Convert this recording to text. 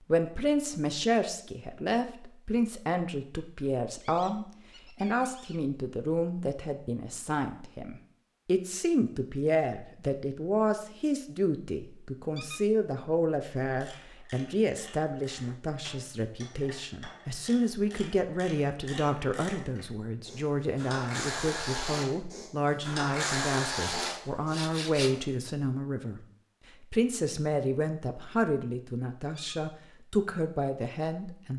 When Prince Meshchersky had left, Prince Andrew took Pierre's arm and asked him into the room that had been assigned him. It seemed to Pierre that it was his duty to conceal the whole affair and re-establish Natasha's reputation. As soon as we could get ready after the doctor uttered those words, George and I, equipped with hoe, large knife, and basket, were on our way to the Sonoma River. Princess Mary went up hurriedly to Natasha, took her by the hand, and